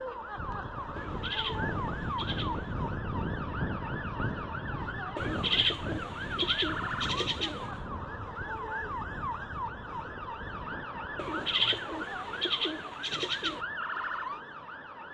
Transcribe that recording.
(no speech)